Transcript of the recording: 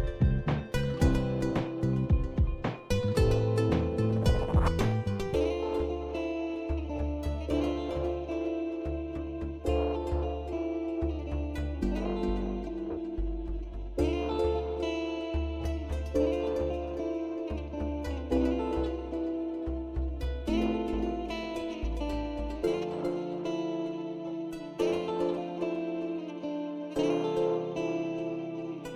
(no speech)